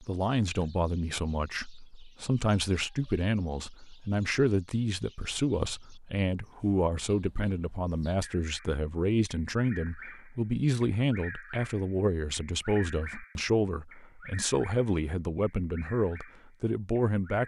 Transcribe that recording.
The lions don't bother me so much. Sometimes they're stupid animals, and I'm sure that these that pursue us, and who are so dependent upon the masters that have raised and trained them, will be easily handled after the warriors are disposed of. Shoulder, and so heavily had the weapon been hurled that it bore him back